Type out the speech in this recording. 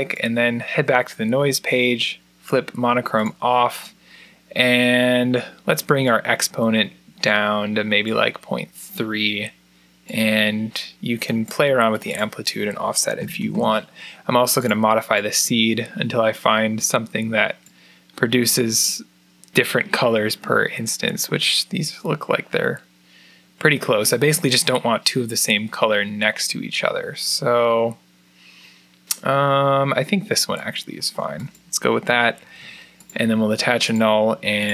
and then head back to the noise page, flip monochrome off, and let's bring our exponent down to maybe like 0.3, and you can play around with the amplitude and offset if you want. I'm also going to modify the seed until I find something that produces different colors per instance, which these look like they're pretty close. I basically just don't want two of the same color next to each other. So I think this one actually is fine. Let's go with that. And then we'll attach a null and